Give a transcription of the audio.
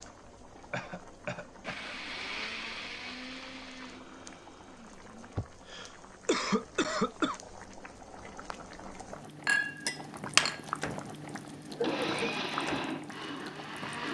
(no speech)